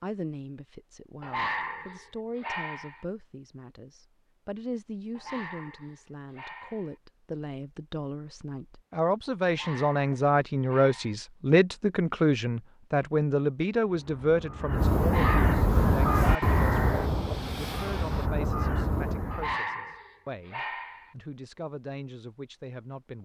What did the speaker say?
Either name befits it well, for the story tells of both these matters, but it is the use and wont in this land to call it the Lay of the Dolorous Night. Our observations on anxiety neuroses led to the conclusion that when the libido was diverted from its normal use, anxiety referred on the basis of somatic processes, and who discover dangers of which they have not been